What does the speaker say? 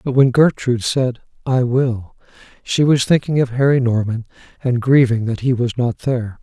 But when Gertrude said, "I will," she was thinking of Harry Norman and grieving that he was not there.